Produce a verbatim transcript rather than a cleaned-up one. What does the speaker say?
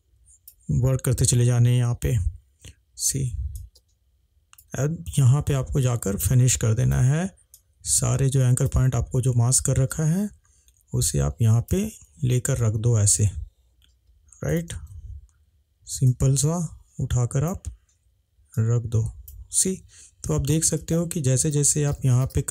Work करते चले जाने हैं यहाँ पे। सी अब यहाँ पे आपको जाकर फिनिश कर देना है। सारे जो एंकर पॉइंट आपको जो मास्क कर रखा है उसे आप यहाँ पे लेकर रख दो ऐसे, राइट। सिंपल सा उठाकर आप रख दो। सी तो आप देख सकते हो कि जैसे जैसे आप यहाँ पे